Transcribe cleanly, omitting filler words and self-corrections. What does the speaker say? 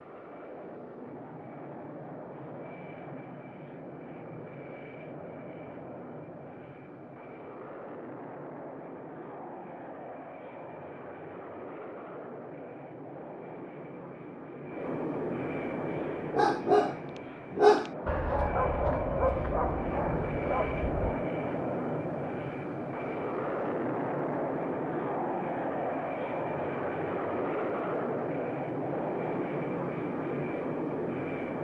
(no speech)